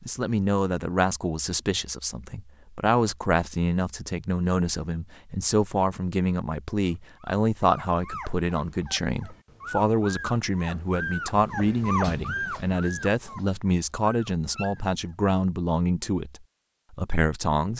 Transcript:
This let me know that the rascal was suspicious of something, but I was crafty enough to take no notice of him, and so far from giving up my plea, I only thought how I could put it on good train. Father was a countryman who had me taught reading and writing, and at his death left me his cottage and the small patch of ground belonging to it. A pair of tongs,